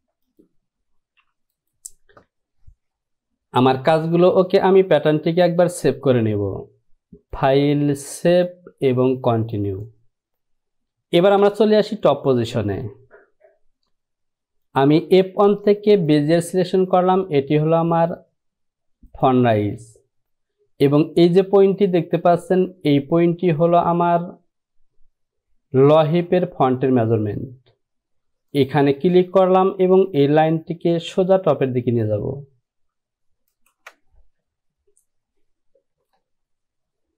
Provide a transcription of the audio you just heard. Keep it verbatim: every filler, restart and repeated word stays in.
আমার কাজগুলো ওকে, আমি প্যাটার্নটিকে একবার সেভ করে নেব, ফাইল সেভ এবং কন্টিনিউ। এবার আমরা চলে আসি টপ পজিশনে। আমি এফ ওয়ান থেকে বেজিয়ার সিলেকশন করলাম, এটি হলো আমার ফন্ট রাইজ, এবং এই যে পয়েন্টটি দেখতে পাচ্ছেন এই পয়েন্টটি হলো আমার লহিপের ফন্টের মেজারমেন্ট। এখানে ক্লিক করলাম এবং এই লাইনটিকে সোজা টপের দিকে নিয়ে যাব।